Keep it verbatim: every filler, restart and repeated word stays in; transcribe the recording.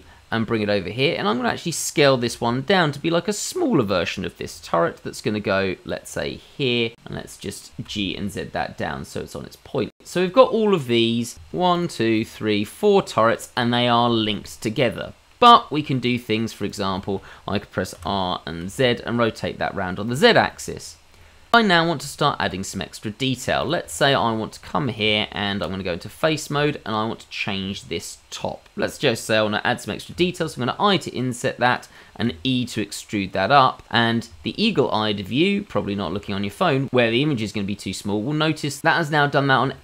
and bring it over here, and I'm going to actually scale this one down to be like a smaller version of this turret that's going to go, let's say, here, and let's just G and Z that down so it's on its point. So we've got all of these, one, two, three, four turrets, and they are linked together. But we can do things, for example, I could press R and Z and rotate that round on the Z axis. I now want to start adding some extra detail. Let's say I want to come here and I'm going to go into face mode and I want to change this top. Let's just say I want to add some extra detail, so I'm going to I to inset that and E to extrude that up. And the eagle-eyed view, probably not looking on your phone, where the image is going to be too small, will notice that has now done that on